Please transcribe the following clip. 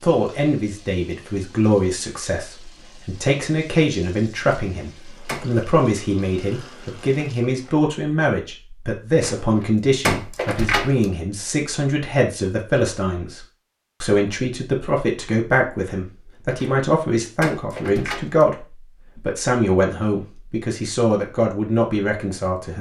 Thor envies David for his glorious success and takes an occasion of entrapping him and the promise he made him of giving him his daughter in marriage, but this upon condition of his bringing him 600 heads of the Philistines. So entreated the prophet to go back with him, that he might offer his thank offerings to God. But Samuel went home, because he saw that God would not be reconciled to him.